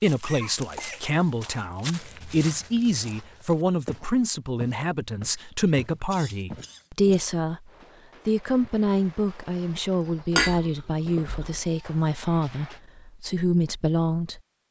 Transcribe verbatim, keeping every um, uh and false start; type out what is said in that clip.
In a place like Campbelltown, it is easy for one of the principal inhabitants to make a party. Dear sir, the accompanying book I am sure will be valued by you for the sake of my father, to whom it belonged.